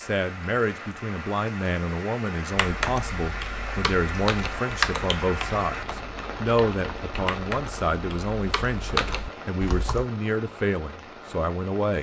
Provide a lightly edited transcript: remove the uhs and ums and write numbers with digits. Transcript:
said, marriage between a blind man and a woman is only possible when there is more than friendship on both sides. Know that upon one side there was only friendship, and we were so near to failing, so I went away.